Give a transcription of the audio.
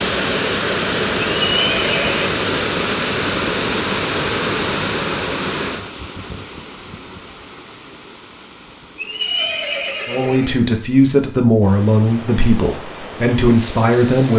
Only to diffuse it the more among the people, and to inspire them with